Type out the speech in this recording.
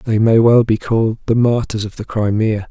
They may well be called the martyrs of the Crimea.